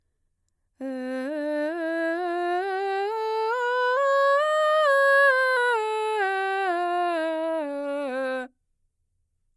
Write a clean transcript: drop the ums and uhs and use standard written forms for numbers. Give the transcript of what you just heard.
(no speech)